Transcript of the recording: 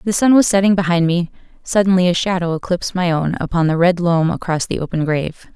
The sun was setting behind me. Suddenly a shadow eclipsed my own upon the red loam across the open grave.